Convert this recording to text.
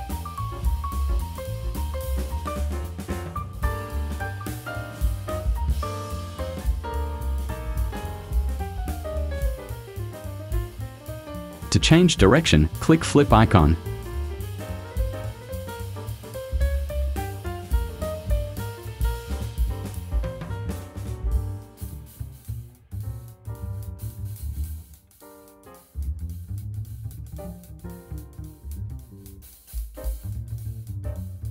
To change direction, click flip icon.